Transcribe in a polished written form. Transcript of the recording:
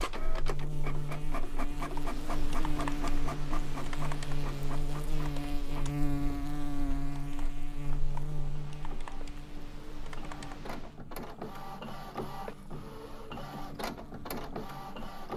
(no speech)